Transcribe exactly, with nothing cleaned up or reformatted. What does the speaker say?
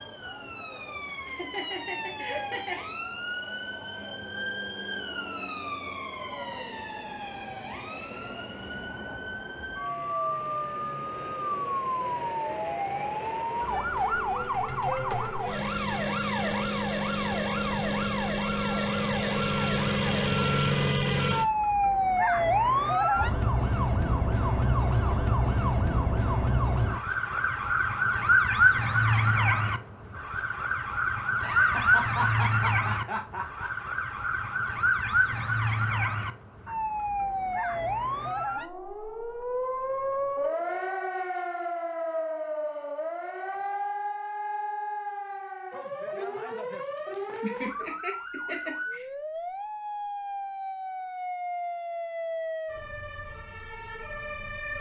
(no speech)